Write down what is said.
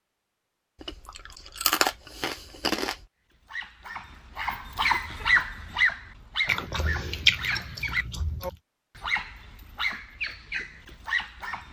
(no speech)